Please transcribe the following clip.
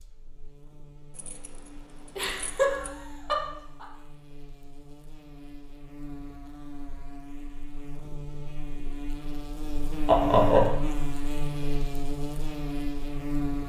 (no speech)